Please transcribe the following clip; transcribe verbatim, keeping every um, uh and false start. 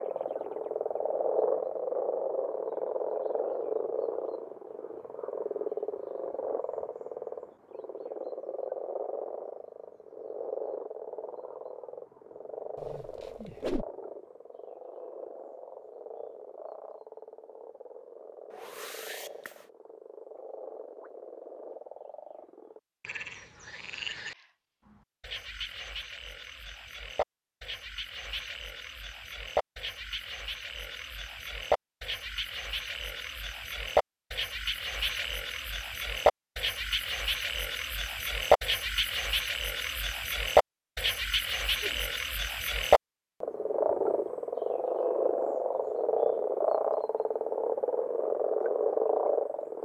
(no speech)